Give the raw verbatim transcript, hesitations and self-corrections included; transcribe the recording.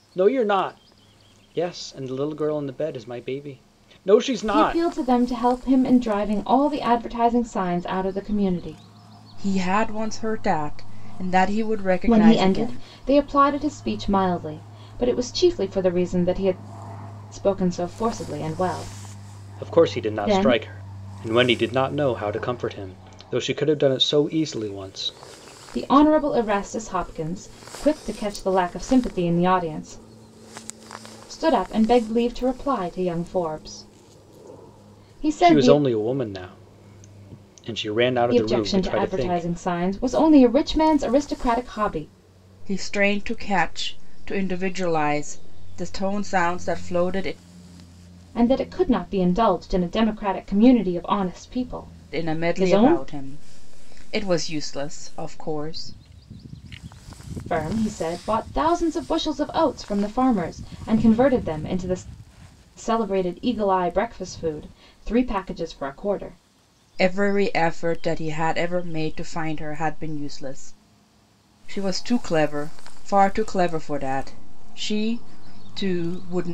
No, you're not. Yes, and the little girl in the bed is my baby. No, she's not. He appealed to them to help him in driving all the advertising signs out of the community. He had once heard that, and that he would recognize When he ended, again. They applauded his speech mildly, but it was chiefly for the reason that he had spoken so forcibly and well. Of course he did not then, strike her, and Wendy did not know how to comfort him, though she could have done it so easily once. The Honorable Erastus Hopkins, quick to catch the lack of sympathy in the audience, stood up and begged leave to reply to young Forbes. He said she was the, only a woman now, and she ran out of the, the room to try to think. The objection to advertising signs was only a rich man's aristocratic hobby. He strained to catch, to individualize, the tone sounds that floated in, and that it could not be indulged in a democratic community of honest people. In a medley His about own? him. It was useless, of course. Firm, he said, bought thousands of bushels of oats from the farmers and converted them into the celebrated Eagle-Eye breakfast food, three packages for a quarter. Every effort that he had ever made to find her had been useless. She was too clever, far too clever for that. She, too, would